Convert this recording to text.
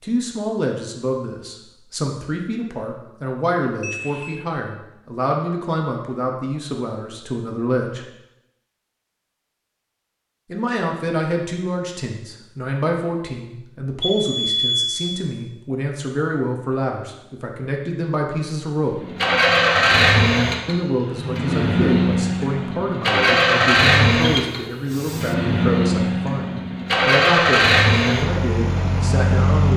2 small ledges above this, some 3 feet apart, and a wider ledge 4 feet higher, allowed me to climb up without the use of ladders to another ledge. In my outfit I had 2 large tents, 9 by 14, and the poles of these tents, it seemed to me, would answer very well for ladders if I connected them by pieces of rope, in the rope as much as I could by supporting part of my weight by digging holes to every little crack and crevice I could find. But I got there, and when I did, I sat down on